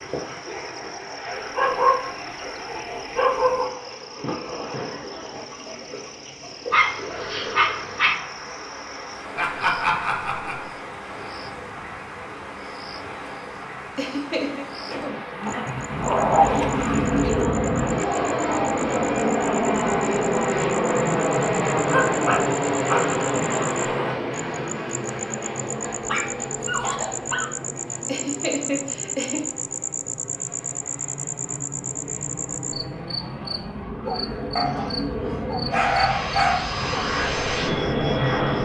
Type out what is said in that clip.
(no speech)